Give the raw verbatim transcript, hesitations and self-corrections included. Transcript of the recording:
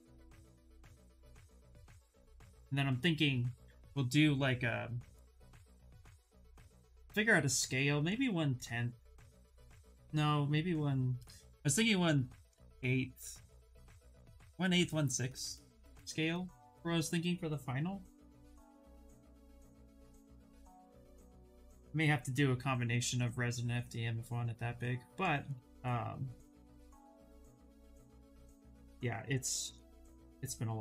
And then I'm thinking we'll do like a... Figure out a scale, maybe one tenth. No, maybe one... I was thinking one eighth. One eighth, one sixth scale. What I was thinking for the final. May have to do a combination of resin and F D M if I want it that big, but um, yeah, it's it's been a lot.